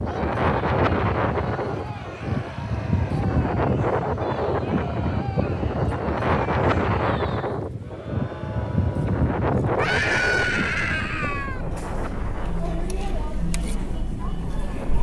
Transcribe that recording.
(no speech)